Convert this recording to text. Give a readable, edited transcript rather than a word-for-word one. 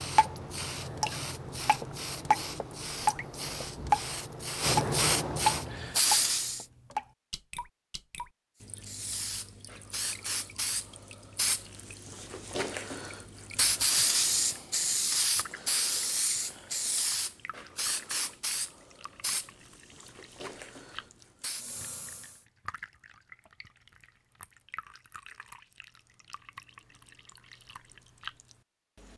(no speech)